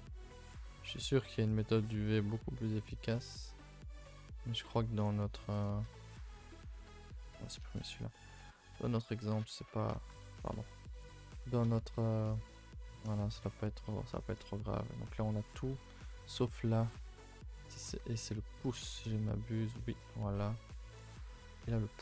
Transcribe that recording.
Je suis sûr qu'il y a une méthode d'UV beaucoup plus efficace. Mais je crois que dans notre... on va supprimer celui-là. Dans notre exemple, c'est pas... Pardon. Dans notre... Voilà, ça va pas être trop grave. Donc là, on a tout, sauf là. Et c'est le pouce, si je ne m'abuse. Oui, voilà. Et là, le